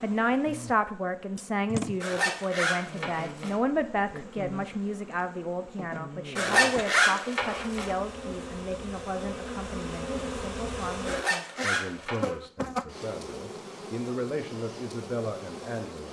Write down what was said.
At 9, they stopped work and sang as usual before they went to bed. No one but Beth could get much music out of the old piano, but she had a way of softly touching the yellow keys and making a pleasant accompaniment to the simple song. As in Phyllis and Priscilla, in the relation of Isabella and Angela,